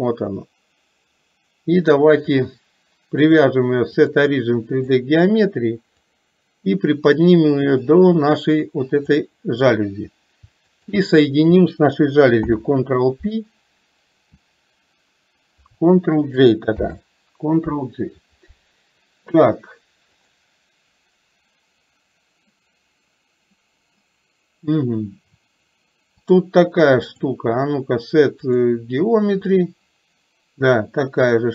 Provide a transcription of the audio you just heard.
Вот оно. И давайте привяжем ее Set Origin 3D геометрии и приподнимем ее до нашей вот этой жалюзи. И соединим с нашей жалюзью Ctrl-P, Ctrl-J тогда. Ctrl-J. Так. Тут такая штука. А ну-ка, Set Geometry. Да, такая же